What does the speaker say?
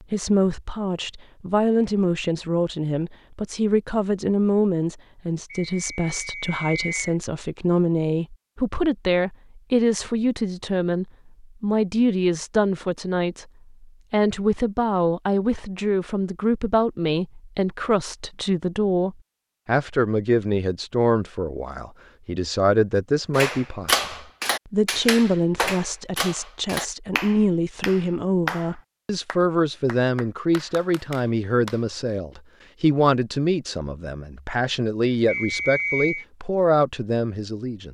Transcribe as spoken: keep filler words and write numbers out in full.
His mouth parched, violent emotions wrought in him, but he recovered in a moment and did his best to hide his sense of ignominy. "Who put it there? It is for you to determine. My duty is done for tonight." And with a bow I withdrew from the group about me and crossed to the door. After McGivney had stormed for a while, he decided that this might be possible. The Chamberlain thrust at his chest and nearly threw him over. His fervors for them increased every time he heard them assailed. He wanted to meet some of them and passionately yet respectfully pour out to them his allegiance.